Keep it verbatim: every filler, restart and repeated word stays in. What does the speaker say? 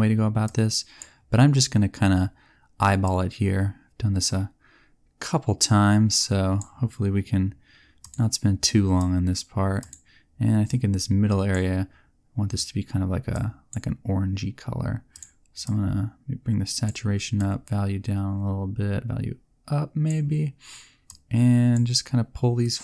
way to go about this, but I'm just going to kind of eyeball it here. I've done this a couple times, so hopefully we can not spend too long on this part. And I think in this middle area, I want this to be kind of like a like an orangey color. So I'm gonna bring the saturation up, value down a little bit, value up maybe, and just kind of pull these